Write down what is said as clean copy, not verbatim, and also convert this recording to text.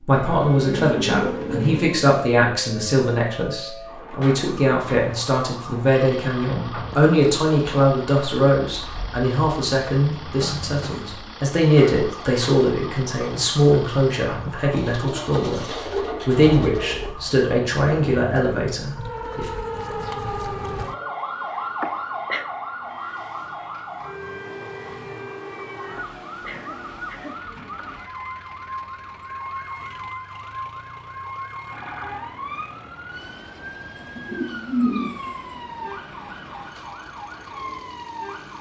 My partner was a clever chap, and he fixed up the axe and the silver necklace, and we took the outfit and started for the Verde Canyon. Only a tiny cloud of dust arose, and in half a second this had settled. As they neared it, they saw that it contained a small enclosure of heavy metal scrollwork, within which stood a triangular elevator.